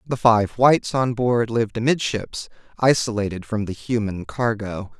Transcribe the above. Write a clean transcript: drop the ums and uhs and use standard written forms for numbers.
The 5 whites on board lived amidships, isolated from the human cargo.